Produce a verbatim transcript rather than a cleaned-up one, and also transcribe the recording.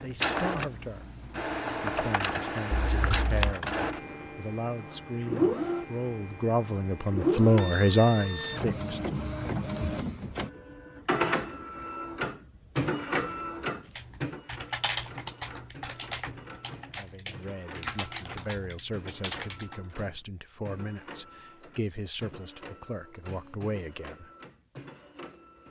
They starved her. He twined his hands in his hair. With a loud scream, rolled grovelling upon the floor, his eyes fixed. Having read as much of the burial service as could be compressed into four minutes, gave his surplice to the clerk and walked away again.